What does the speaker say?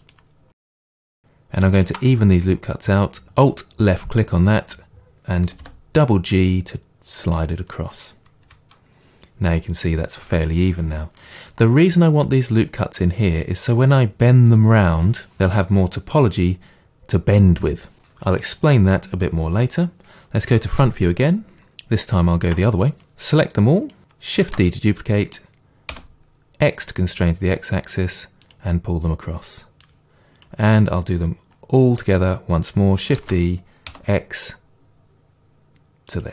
And I'm going to even these loop cuts out. Alt left click on that and double G to slide it across. Now you can see that's fairly even now. The reason I want these loop cuts in here is so when I bend them round, they'll have more topology to bend with. I'll explain that a bit more later. Let's go to front view again. This time I'll go the other way. Select them all, Shift D to duplicate, X to constrain to the X-axis, and pull them across. And I'll do them all together once more, Shift D, X to there.